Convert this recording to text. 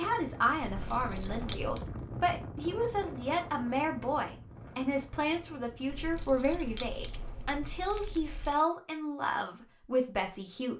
had his eye on a farm in Linfield, but he was as yet a mere boy, and his plans for the future were very vague, until he fell in love with Bessy Houghton.